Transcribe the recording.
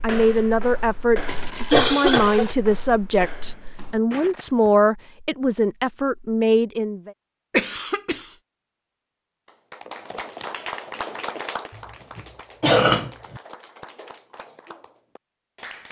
I made another effort to give my mind to the subject, and once more it was an effort made in vain.